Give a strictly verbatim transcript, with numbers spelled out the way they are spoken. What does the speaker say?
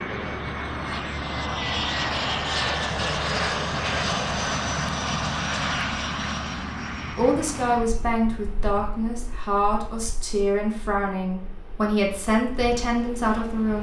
All the sky was banked with darkness, hard, austere, and frowning. When he had sent the attendants out of the room,